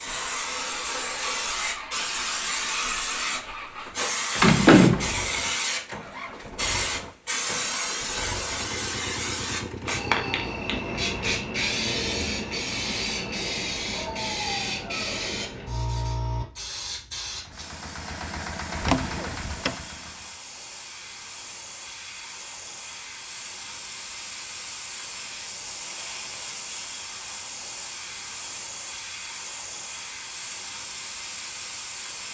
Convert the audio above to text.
(no speech)